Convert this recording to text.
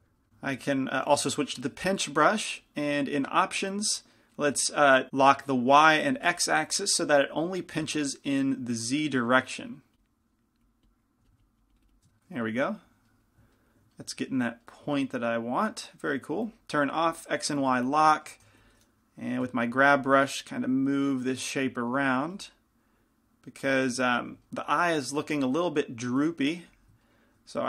I can also switch to the pinch brush, and in options, let's lock the Y and X axis so that it only pinches in the Z direction. There we go. That's getting that point that I want. Very cool. Turn off X and Y lock, and with my grab brush, kind of move this shape around because the eye is looking a little bit droopy. So